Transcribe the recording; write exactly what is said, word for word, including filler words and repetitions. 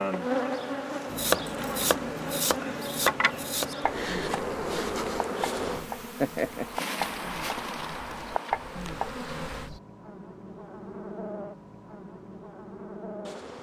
(no speech)